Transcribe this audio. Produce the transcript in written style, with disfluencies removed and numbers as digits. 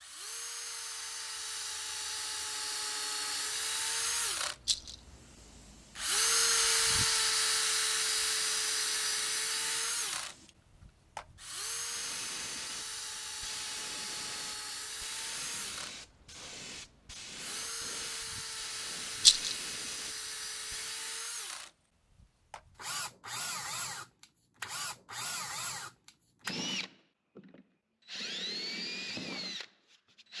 (no speech)